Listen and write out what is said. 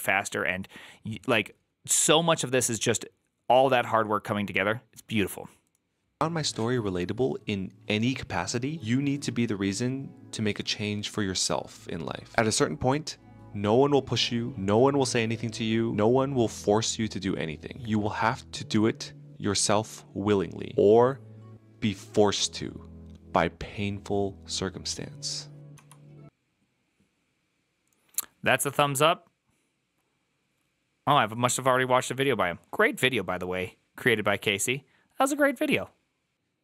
faster. And like so much of this is just all that hard work coming together. It's beautiful. Found my story relatable in any capacity, you need to be the reason to make a change for yourself in life. At a certain point, no one will push you, no one will say anything to you, no one will force you to do anything. You will have to do it yourself willingly or be forced to by painful circumstance. That's a thumbs up. Oh, I must have already watched a video by him. Great video, by the way, created by Casey. That was a great video.